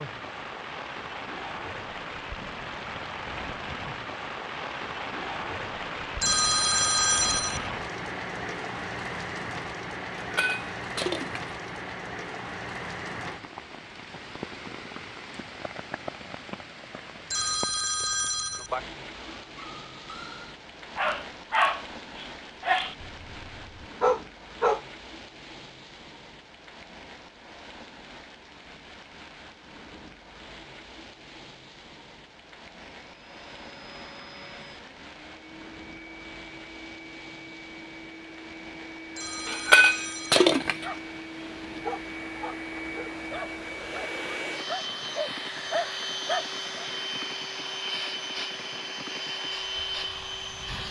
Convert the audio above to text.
(no speech)